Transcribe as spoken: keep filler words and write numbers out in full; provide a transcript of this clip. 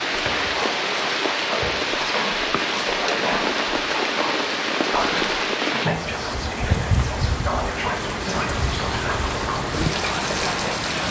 (no speech)